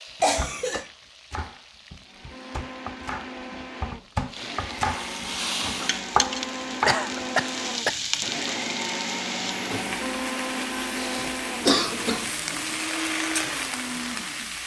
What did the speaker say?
(no speech)